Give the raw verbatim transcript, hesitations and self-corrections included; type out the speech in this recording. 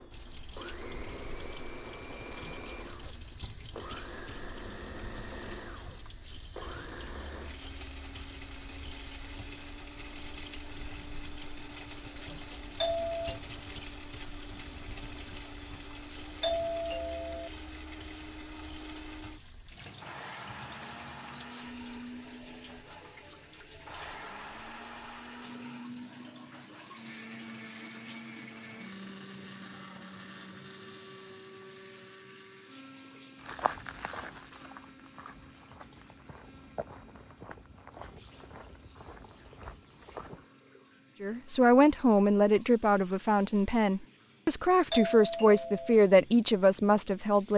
So I went home and let it drip out of a fountain pen. It was Kraft who first voiced the fear that each of us must have held